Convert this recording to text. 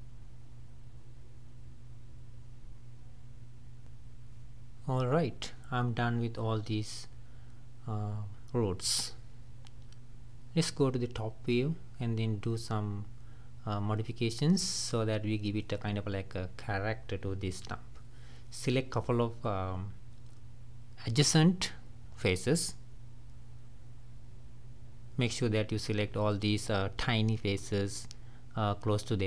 Alright, I'm done with all these roads. Let's go to the top view and then do some modifications so that we give it a kind of like a character to this stump. Select couple of adjacent faces. Make sure that you select all these tiny faces close to the